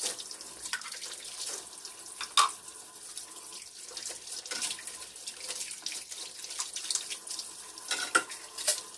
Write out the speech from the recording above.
(no speech)